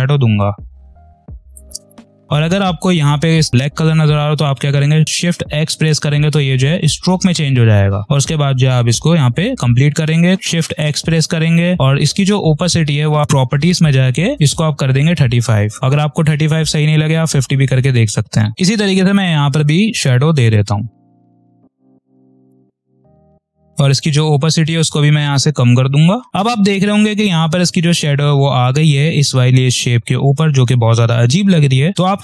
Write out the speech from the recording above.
Shadow दूंगा। और अगर आपको यहाँ पे ब्लैक कलर नजर आ रहा हो तो आप क्या करेंगे, शिफ्ट एक्स प्रेस करेंगे तो ये जो है स्ट्रोक में चेंज हो जाएगा। और उसके बाद जो है आप इसको यहाँ पे कंप्लीट करेंगे, शिफ्ट एक्स प्रेस करेंगे और इसकी जो ओपेसिटी है वो आप प्रॉपर्टीज में जाके इसको आप कर देंगे 35। अगर आपको 35 सही नहीं लगे आप 50 भी करके देख सकते हैं। इसी तरीके से मैं यहाँ पर भी शैडो दे देता हूँ और इसकी जो ओपेसिटी है उसको भी मैं यहाँ से कम कर दूंगा। अब आप देख रहे होंगे कि यहाँ पर इसकी जो शेडो है वो आ गई है इस वाली शेप के ऊपर, जो कि बहुत ज्यादा अजीब लग रही है। तो आप